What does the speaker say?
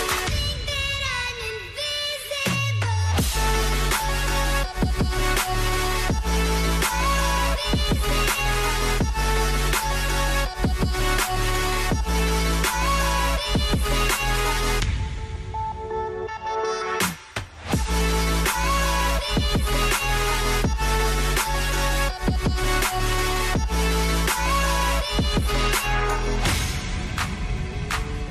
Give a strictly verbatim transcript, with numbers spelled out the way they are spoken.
(no speech)